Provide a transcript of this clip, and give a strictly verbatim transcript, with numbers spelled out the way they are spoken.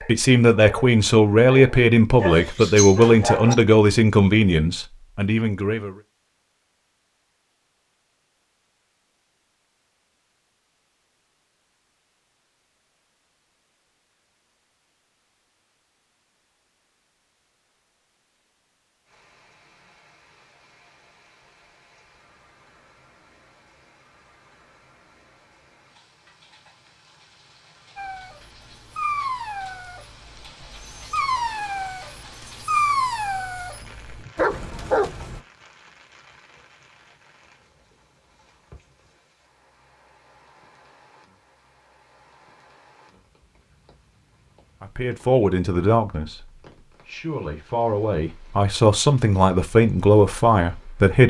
It seemed that their queen so rarely appeared in public that they were willing to undergo this inconvenience, and even graver risk. I peered forward into the darkness. Surely, far away, I saw something like the faint glow of fire that hid